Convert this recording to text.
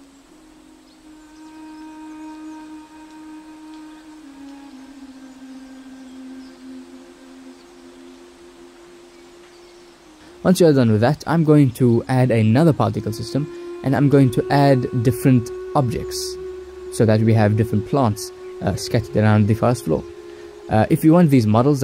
Once you are done with that, I'm going to add another particle system, and I'm going to add different objects so that we have different plants scattered around the first floor. If you want these models